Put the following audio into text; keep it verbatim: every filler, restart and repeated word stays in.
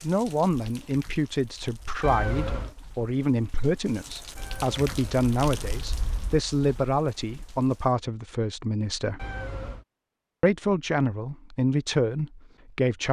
No one then imputed to pride or even impertinence, as would be done nowadays, this liberality on the part of the First Minister. The grateful General, in return, gave Charles